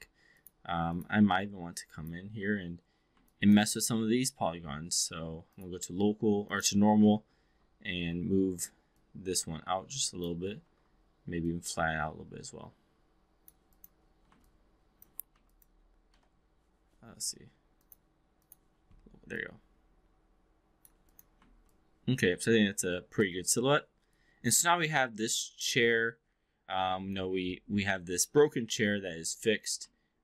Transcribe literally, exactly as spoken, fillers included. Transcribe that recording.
Um, I might even want to come in here and, and mess with some of these polygons. So I'm gonna go to local or to normal and move this one out just a little bit, maybe even flat out a little bit as well. Uh, let's see. There you go. Okay, so I think that's a pretty good silhouette. And so now we have this chair. Um, no, we we have this broken chair that is fixed.